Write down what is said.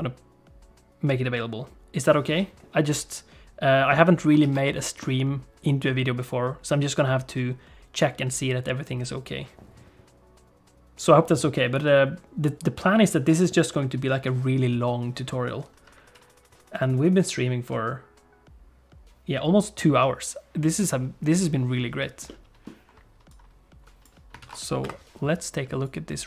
want to make it available. Is that okay? I haven't really made a stream into a video before, so I'm just gonna have to check and see that everything is okay. So I hope that's okay, but the plan is that this is just going to be like a really long tutorial. And we've been streaming for, yeah, almost 2 hours. This has been really great. So let's take a look at this